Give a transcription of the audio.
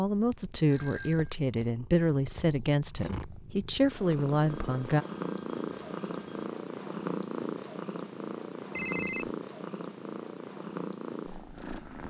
While the multitude were irritated and bitterly set against him, he cheerfully relied upon God.